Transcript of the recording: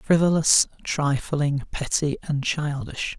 frivolous, trifling, petty and childish.